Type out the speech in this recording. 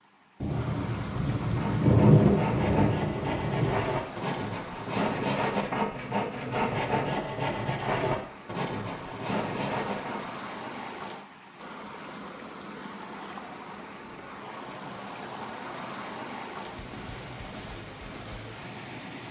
(no speech)